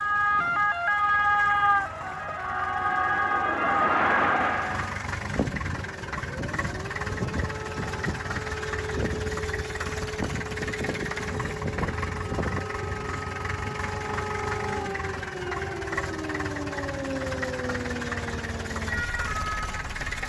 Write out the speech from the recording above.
(no speech)